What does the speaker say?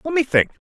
Let me think.